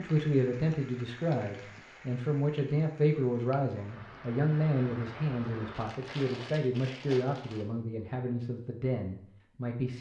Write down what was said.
which we have attempted to describe, and from which a damp vapor was rising, a young man with his hands in his pockets who had excited much curiosity among the inhabitants of the den might be